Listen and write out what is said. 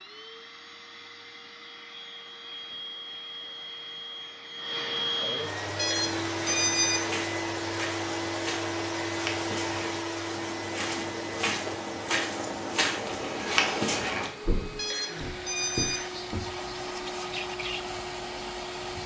(no speech)